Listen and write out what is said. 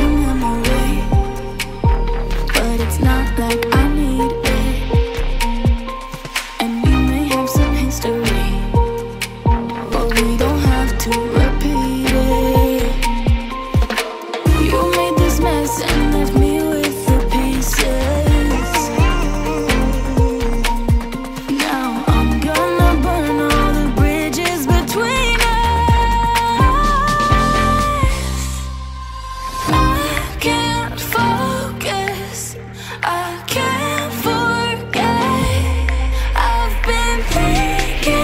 on my way, but it's not like I need it. And we may have some history, but we don't have to repeat it. You made this mess and left me with the pieces. Now I'm gonna burn all the bridges between us. I can't focus, I can't forget. I've been thinking